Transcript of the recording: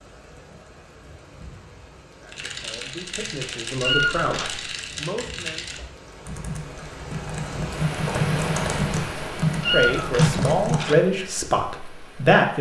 These picnics among the crowd. Most men pray for a small reddish spot. That